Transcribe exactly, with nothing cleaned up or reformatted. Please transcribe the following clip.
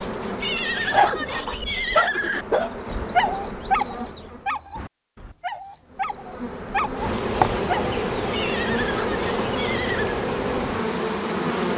(no speech)